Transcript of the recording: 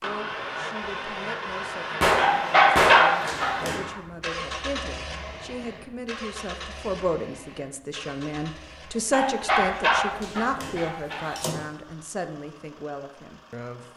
permit no such which her mother had hinted. She had committed herself to forebodings against this young man, to such extent that she could not feel her thoughts round and suddenly think well of him.